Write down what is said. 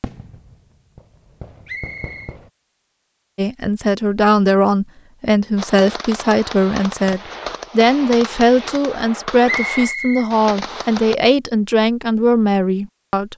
and set her down thereon, and himself beside her, and said, Then they fell to, and spread the feast in the hall, and they ate and drank and were merry.